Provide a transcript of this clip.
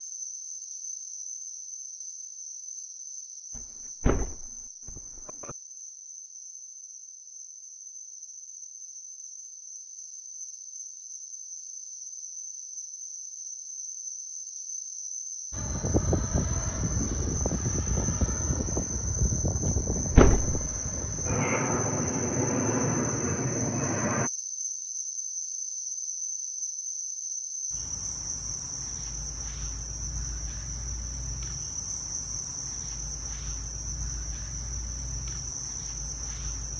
(no speech)